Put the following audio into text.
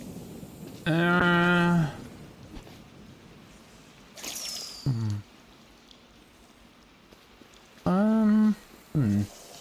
(no speech)